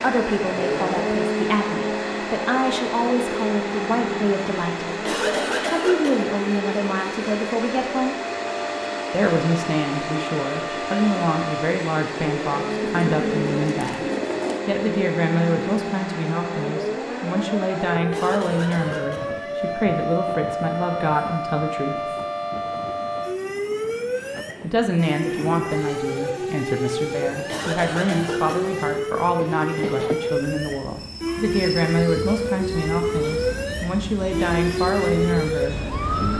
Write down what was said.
Other people may call that place the Agony, but I shall always call it the White Way of Delight. Have we really only another mile to go before we get home? There was Miss Nan, to be sure, tugging along a very large bandbox tied up in a linen bag. Yet the dear grandmother was most kind to me in all things, and when she lay dying far away in Nuremberg, she prayed that little Fritz might love God and tell the truth. "A dozen Nans if you want them, my dear," answered Mr. Bear, who had room in his fatherly heart for all the naughty, neglected children in the world. The dear grandmother was most kind to me in all things, and when she lay dying far away in Nuremberg, she